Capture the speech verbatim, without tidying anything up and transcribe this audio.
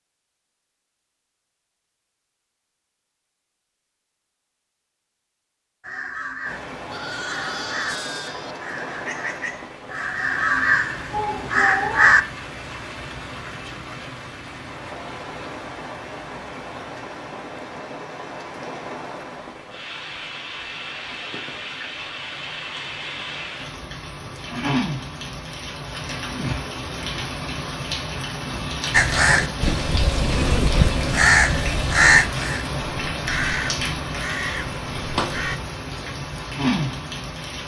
(no speech)